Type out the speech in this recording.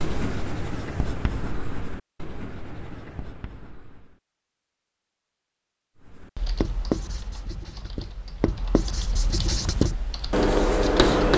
(no speech)